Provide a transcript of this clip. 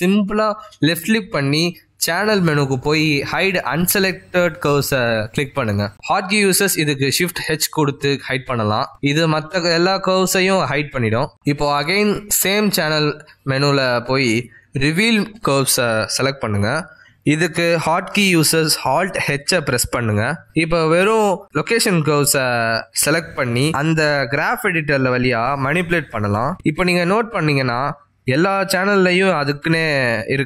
சிம்பிளாக left click பண்ணி channel மெனுக்கு போய் ஹைட் அன்செலக்டட் கர்வ்ஸை கிளிக் பண்ணுங்க. ஹாட்கீ யூசர்ஸ் இதுக்கு ஷிஃப்ட் ஹெச் கொடுத்து ஹைட் பண்ணலாம். இது மற்ற எல்லா கர்வ்ஸையும் ஹைட் பண்ணிடும். இப்போ அகைன் சேம் சேனல் மெனுவில் போய் ரிவீல் கர்வ்ஸை செலக்ட் பண்ணுங்க. இதுக்கு ஹாட்கீ யூசர்ஸ் ஹால்ட் ஹெச்சை ப்ரெஸ் பண்ணுங்க. இப்போ வெறும் லொகேஷன் கர்வ்ஸை செலக்ட் பண்ணி அந்த கிராஃப் எடிட்டர்ல வழியா மனிப்புலேட் பண்ணலாம். இப்போ நீங்க நோட் பண்ணீங்கன்னா எல்லா சேனல்லையும் அதுக்குன்னே இருக்கு.